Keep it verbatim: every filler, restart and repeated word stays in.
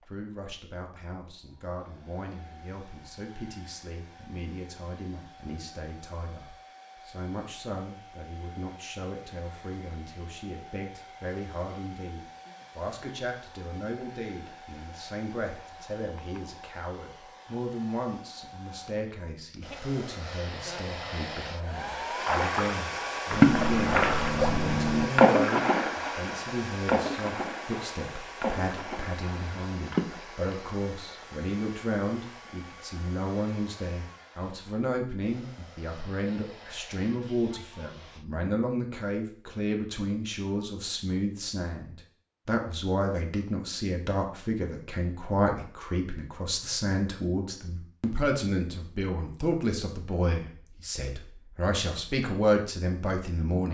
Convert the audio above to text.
Prue rushed about the house and garden, whining and yelping so piteously that Amelia tired him up, and he stayed tied up. So much so that he would not show it to Elfrida until she had begged very hard indeed. To ask a chap to do a noble deed, and in the same breath to tell him he is a coward! More than once on the staircase he thought he heard a stair creak behind him, and again and again as he went along the road he fancied he heard a soft footstep pad padding behind him. But of course when he looked round he could see no one was there. Out of an opening at the upper end a stream of water fell and ran along the cave clear between shores of smooth sand. That was why they did not see a dark figure that came quietly creeping across the sand towards them. "Impertinent of Bill and thoughtless of the boy," he said, "and I shall speak a word to them both in the morning."